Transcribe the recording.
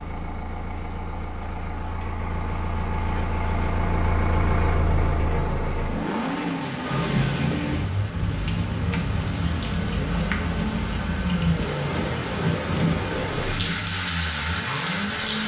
(no speech)